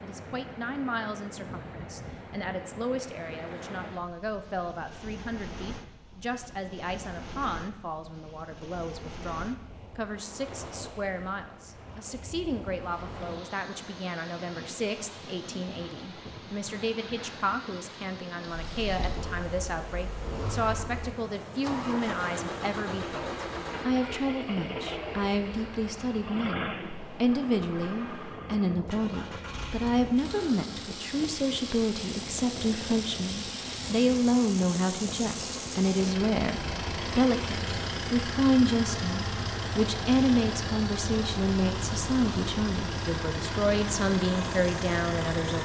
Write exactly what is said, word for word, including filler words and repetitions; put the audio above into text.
It is zero point nine miles in circumference, and at its lowest area, which not long ago fell about three hundred feet, just as the ice on a pond falls when the water below is withdrawn, covers six square miles. A succeeding great lava flow was that which began on November sixth, eighteen eighty. Mister David Hitchcock, who was camping on Mauna Kea at the time of this outbreak, saw a spectacle that few human eyes have ever beheld. I have traveled much. I have deeply studied men, individually and in a body, but I have never met with true sociability except in Frenchmen. They alone know how to jest, and it is rare, delicate, refined jesting, which animates conversation and makes society charming. People were destroyed, some being carried down and others